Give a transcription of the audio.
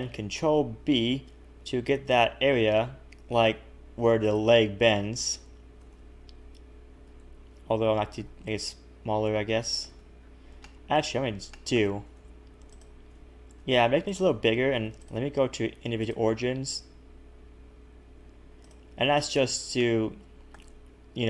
Control B to get that area like where the leg bends. Although I have to make it smaller, I guess. Actually, I'm going to do. Yeah, make things a little bigger, and let me go to individual origins. And that's just to, you